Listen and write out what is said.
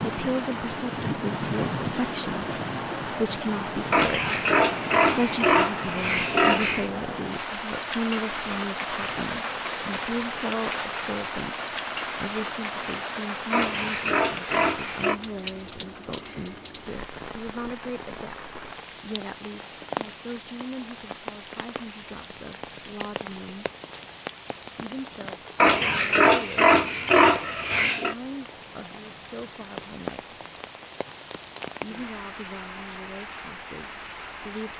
appeals imperceptibly to affections which cannot be stilled, such as that of a never so lightly without some other feelings of happiness, and through the subtle absorbance of your sympathy to infuse into yourself those unhilarious and exulting spirits. He was not a great adept, yet at least, like those gentlemen who can pour 500 drops of laudanum, even so, he avoided the sounds of the so horrible night, even while devouring widows' houses, believed